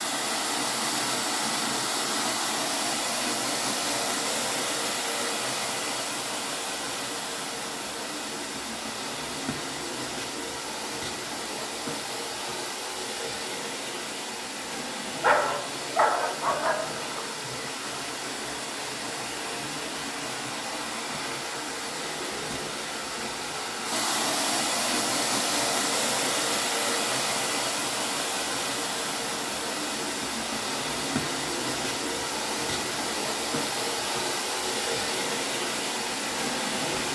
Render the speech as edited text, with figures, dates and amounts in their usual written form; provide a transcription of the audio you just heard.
(no speech)